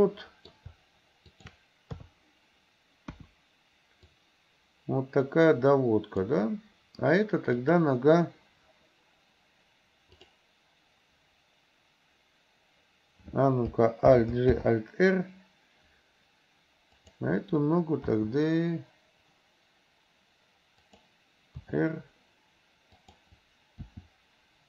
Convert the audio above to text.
Вот такая доводка, да? А это тогда нога ну-ка, Alt-G, Alt-R. На эту ногу тогда R.